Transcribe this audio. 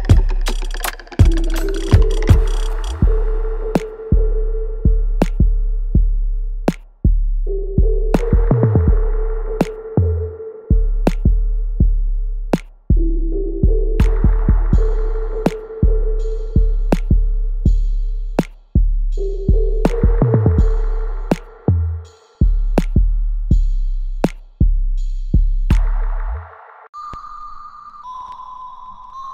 (no speech)